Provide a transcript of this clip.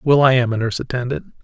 Will, I am a nurse attendant.